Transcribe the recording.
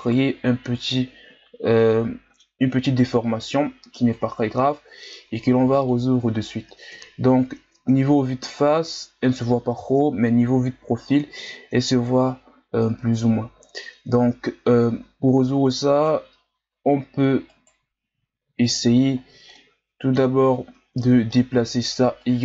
créer une petite déformation qui n'est pas très grave et que l'on va résoudre de suite. Donc niveau vue de face, elle ne se voit pas trop, mais niveau vue de profil, elle se voit plus ou moins. Donc pour résoudre ça, on peut essayer tout d'abord de déplacer ça Y